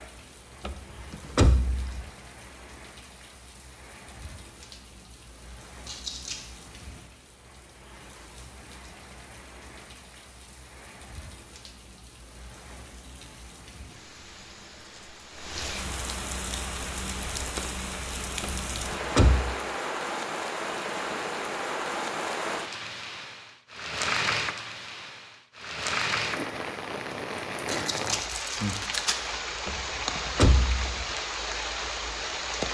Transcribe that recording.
(no speech)